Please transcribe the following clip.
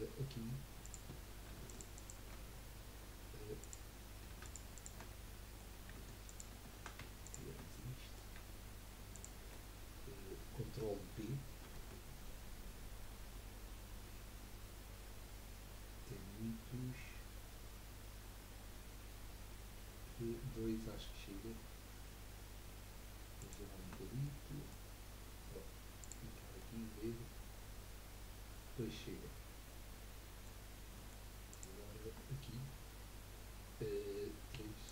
OK. Ctrl B. Tem muitos. 2 acho que chega. Vou gerar um bonito. Só clicar aqui em verde. 2 chega. Agora aqui. 3.